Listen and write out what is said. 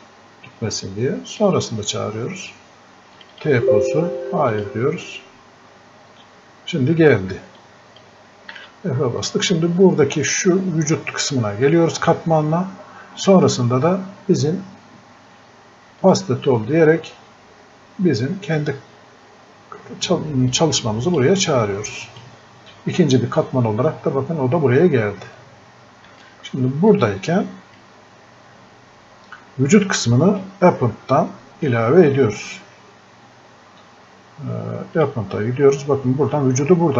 gitmesin diye. Sonrasında çağırıyoruz. T pulsu. Hayır diyoruz. Şimdi geldi. F'e bastık. Şimdi buradaki şu vücut kısmına geliyoruz katmanla. Sonrasında da bizim paste tool diyerek bizim kendi çalışmamızı buraya çağırıyoruz. İkinci bir katman olarak da bakın o da buraya geldi. Şimdi buradayken vücut kısmını append'dan ilave ediyoruz. Append'a gidiyoruz. Bakın buradan vücudu burada